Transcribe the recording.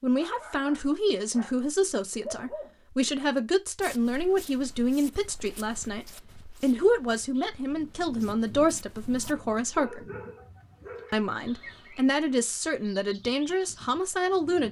When we have found who he is and who his associates are, we should have a good start in learning what he was doing in Pitt Street last night, and who it was who met him and killed him on the doorstep of Mr. Horace Harker. I mind, and that it is certain that a dangerous, homicidal lunatic